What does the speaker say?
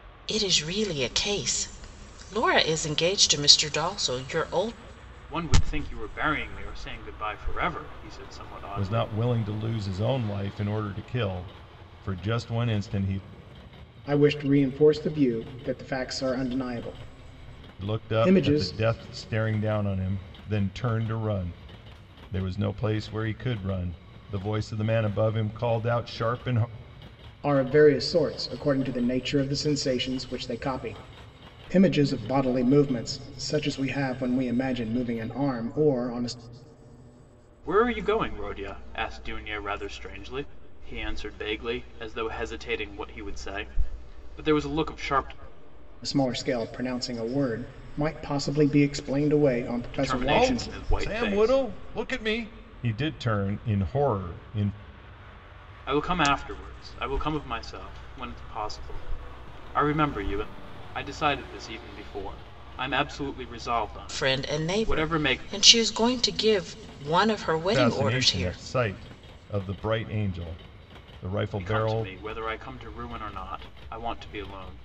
It is really a case. Laura is engaged to Mr. Dalzell, your old... One would think you were burying me or saying goodbye forever, he said somewhat oddly. Was not willing to lose his own life in order to kill. For just one instant he... I wish to reinforce the view that the facts are undeniable. He looked up at the death staring down on him, then turned to run. There was no place where he could run. The voice of the man above him called out sharp and... are of various sorts, according to the nature of the sensations which they copy. Images of bodily movements, such as we have when we imagine moving an arm or on a... Where are you going, Rodya? Asked Dunya rather strangely. He answered vaguely, as though hesitating what he would say. But there was a look of sharp... A smaller scale of pronouncing a word might possibly be explained away on Professor Walton's white face. Sam Woodall, look at me! He did turn in horror. I will come afterwards. I will come of myself, when it's possible. I remember you, and I decided this even before. I'm absolutely resolved on it. Friend and neighbor. Whatever and she is going to give one of her wedding orders here. Sight of the bright angel. The rifle barrel. Come to me, whether I come to ruin or not. I want to be alone.